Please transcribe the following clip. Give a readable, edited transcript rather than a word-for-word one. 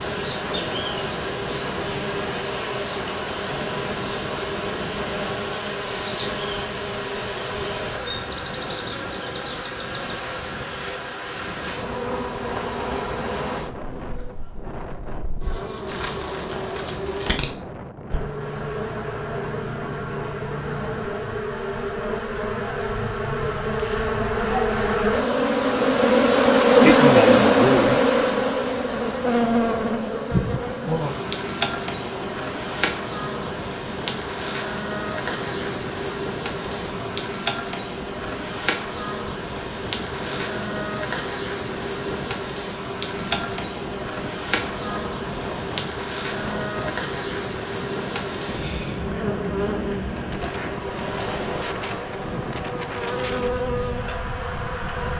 Ditinggalin dulu. Oh,